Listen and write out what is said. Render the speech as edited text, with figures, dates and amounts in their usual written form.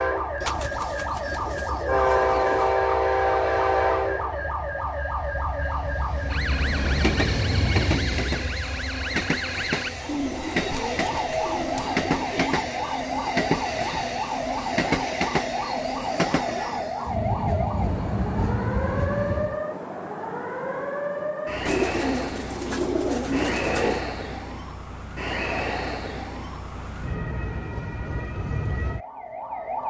(no speech)